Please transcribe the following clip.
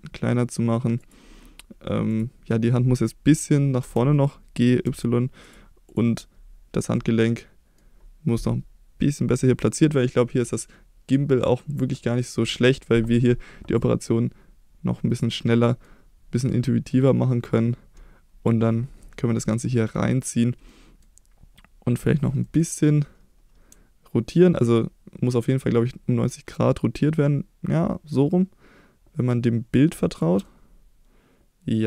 kleiner zu machen. Ja, die Hand muss jetzt ein bisschen nach vorne noch, G, Y, und das Handgelenk muss noch ein bisschen besser hier platziert werden. Ich glaube, hier ist das Gimbal auch wirklich gar nicht so schlecht, weil wir hier die Operation noch ein bisschen schneller, ein bisschen intuitiver machen können. Und dann können wir das Ganze hier reinziehen und vielleicht noch ein bisschen rotieren. Also muss auf jeden Fall, glaube ich, um 90 Grad rotiert werden. Ja, so rum, wenn man dem Bild vertraut. Ja.